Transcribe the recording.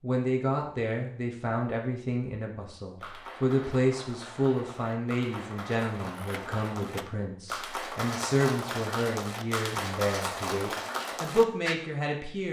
When they got there, they found everything in a bustle, for the place was full of fine ladies and gentlemen who had come with the prince, and the servants were hurrying here and there to wait. A bookmaker had appeared